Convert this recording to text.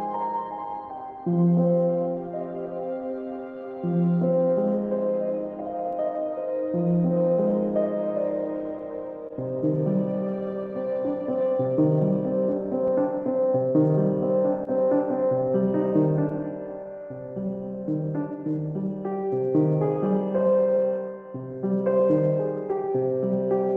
(no speech)